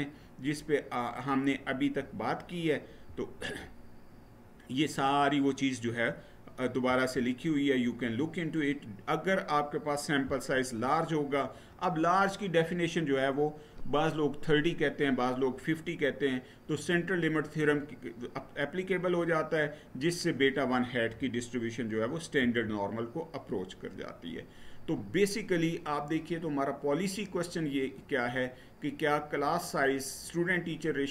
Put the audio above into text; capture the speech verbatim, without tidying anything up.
जिस पे आ, हमने अभी तक बात की है, तो ये सारी वो चीज़ जो है दोबारा से लिखी हुई है, you can look into it. अगर आपके पास सैम्पल साइज लार्ज होगा, अब लार्ज की डेफिनेशन जो है वो बाज़ लोग थर्टी कहते हैं, बाज़ लोग फिफ्टी कहते हैं, तो सेंट्रल लिमिट थ्योरम एप्लीकेबल हो जाता है, जिससे बेटा वन हैट की डिस्ट्रीब्यूशन जो है वो स्टैंडर्ड नॉर्मल को अप्रोच कर जाती है। तो बेसिकली आप देखिए तो हमारा पॉलिसी क्वेश्चन ये क्या है कि क्या क्लास साइज स्टूडेंट टीचर